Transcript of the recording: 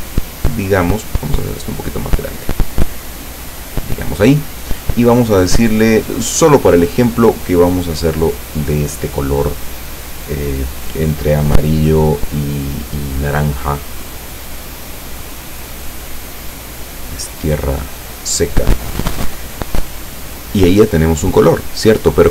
digamos, vamos a hacer esto un poquito más grande, digamos ahí, y vamos a decirle, solo para el ejemplo, que vamos a hacerlo de este color, entre amarillo y naranja. Es tierra seca, y ahí ya tenemos un color, ¿cierto? Pero